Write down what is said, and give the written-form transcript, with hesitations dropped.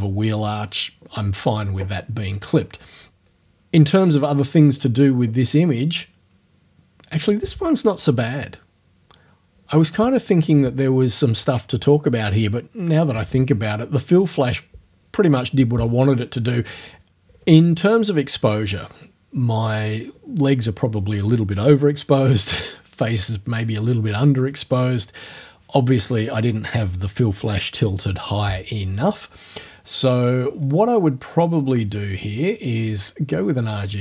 a wheel arch, I'm fine with that being clipped. In terms of other things to do with this image, actually this one's not so bad. I was kind of thinking that there was some stuff to talk about here, but now that I think about it, the fill flash pretty much did what I wanted it to do. In terms of exposure, my legs are probably a little bit overexposed, face is maybe a little bit underexposed. Obviously, I didn't have the fill flash tilted high enough. So what I would probably do here is go with an RGB